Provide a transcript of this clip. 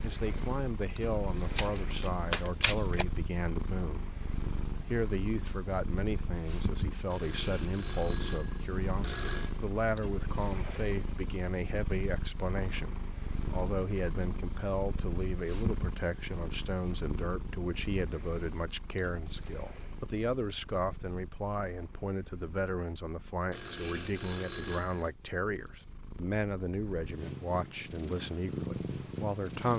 As they climbed the hill on the farther side, artillery began to boom. Here the youth forgot many things as he felt a sudden impulse of curiosity. The latter, with calm faith, began a heavy explanation, although he had been compelled to leave a little protection of stones and dirt to which he had devoted much care and skill. But the others scoffed in reply and pointed to the veterans on the flanks who were digging at the ground like terriers. The men of the new regiment watched and listened eagerly, while their tongues